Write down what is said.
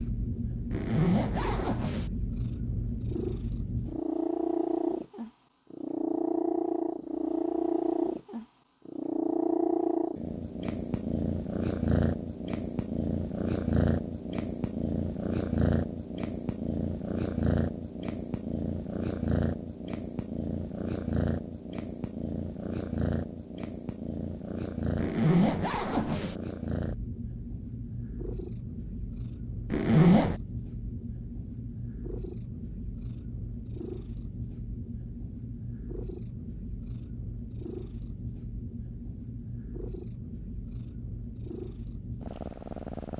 (no speech)